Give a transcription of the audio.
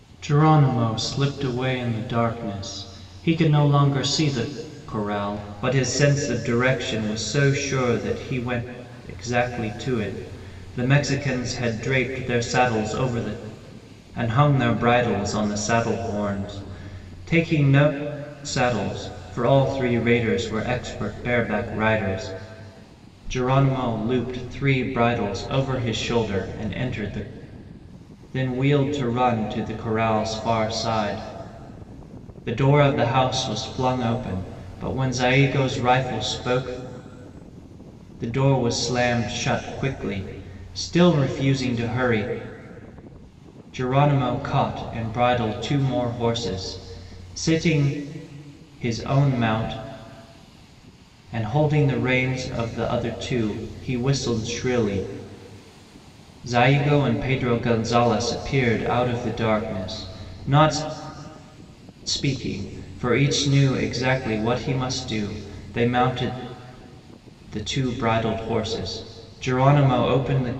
Geronimo slipped away in the darkness. He could no longer see the corral, but his sense of direction was so sure that he went exactly to it. The Mexicans had draped their saddles over and hung their bridles on the saddle horns. Taking no saddles, for all three raiders were expert bareback riders, Geronimo looped 3 bridles over his shoulder and entered then wheeled to run to the corral's far side. The door of the house was flung open, but when Zayigo's rifle spoke, the door was slammed shut quickly. Still refusing to hurry, Geronimo caught and bridled 2 more horses, sitting his own mount, and holding the reins of the other 2, he whistled shrilly. Zayigo and Pedro Gonzalez appeared out of the darkness, not speaking, for each knew exactly what he must do. They mounted the 2 bridled horses. Geronimo opened the